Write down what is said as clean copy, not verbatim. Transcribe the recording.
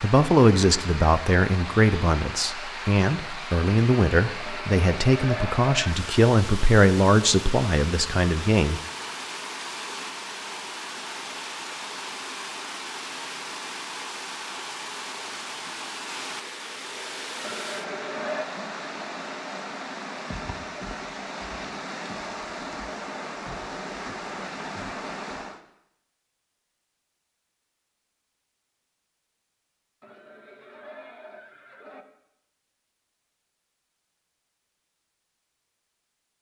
The buffalo existed about there in great abundance, and, early in the winter, they had taken the precaution to kill and prepare a large supply of this kind of game.